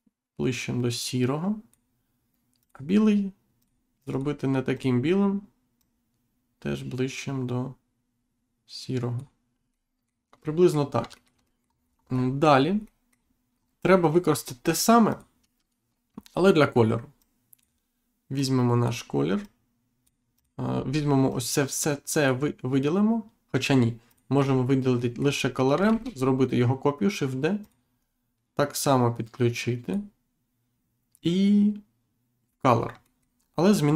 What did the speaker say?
ближчим до сірого. А білий зробити не таким білим, теж ближчим до сірого. Приблизно так. Далі треба використати те саме, але для кольору. Візьмемо наш колір. Візьмемо ось все це виділимо. Хоча ні, можемо виділити лише color-ramp, зробити його копію, Shift-D. Так само підключити. І color. Але змінити